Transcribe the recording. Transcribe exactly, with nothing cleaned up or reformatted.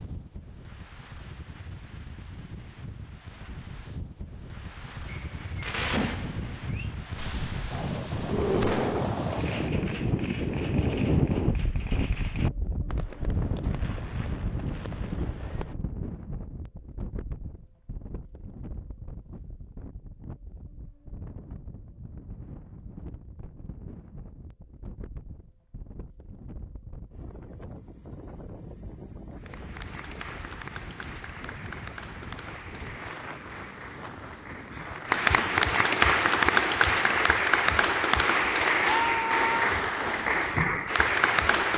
(no speech)